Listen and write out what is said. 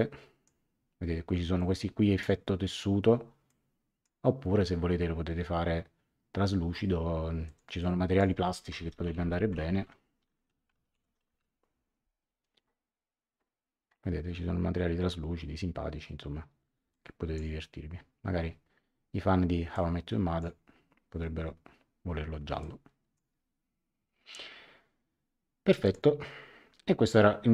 vedete qui ci sono questi qui effetto tessuto, oppure se volete lo potete fare traslucido, ci sono materiali plastici che potrebbe andare bene. Vedete, ci sono materiali traslucidi, simpatici, insomma, che potete divertirvi. Magari i fan di How I Met Your Mother potrebbero volerlo giallo. Perfetto, e questo era il